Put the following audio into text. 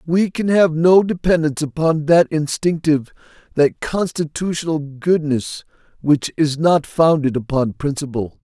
We can have no dependence upon that instinctive, that constitutional goodness which is not founded upon principle.